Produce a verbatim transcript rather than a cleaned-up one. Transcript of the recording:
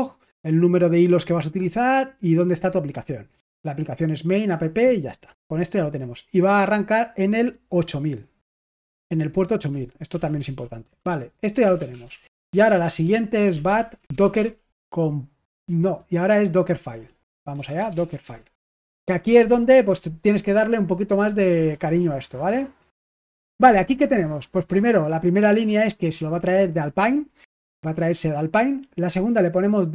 el número de hilos que vas a utilizar y dónde está tu aplicación. La aplicación es main, app y ya está. Con esto ya lo tenemos. Y va a arrancar en el ocho mil. En el puerto ocho mil. Esto también es importante. Vale, esto ya lo tenemos. Y ahora la siguiente es bat docker con... No, y ahora es dockerfile. Vamos allá, dockerfile. Que aquí es donde pues tienes que darle un poquito más de cariño a esto, ¿vale? Vale, aquí ¿qué tenemos? Pues primero, la primera línea es que se lo va a traer de Alpine. Va a traerse de Alpine. La segunda le ponemos